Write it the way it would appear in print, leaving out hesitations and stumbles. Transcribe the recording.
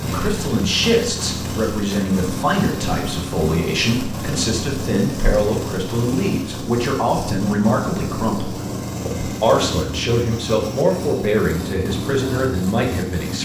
Crystalline schists, representing the finer types of foliation, consist of thin, parallel crystalline leaves, which are often remarkably crumpled. Arslan showed himself more forbearing to his prisoner than might have been expected.